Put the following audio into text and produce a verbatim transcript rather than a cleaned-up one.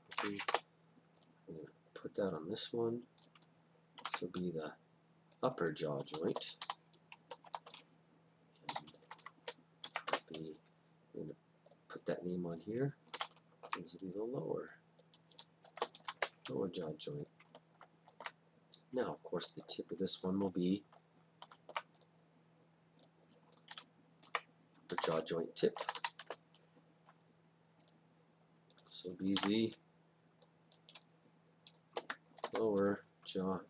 Okay. I'm going to put that on this one. This will be the upper jaw joint. And be, I'm going to put that name on here. This will be the lower, lower jaw joint. Now, of course, the tip of this one will be the jaw joint tip. This will be the lower jaw